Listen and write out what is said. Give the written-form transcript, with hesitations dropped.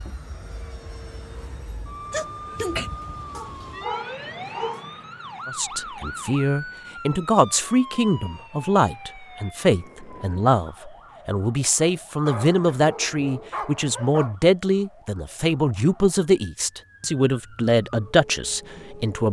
Trust and fear into God's free kingdom of light and faith and love, and will be safe from the venom of that tree which is more deadly than the fabled upas of the East. He would have led a duchess into a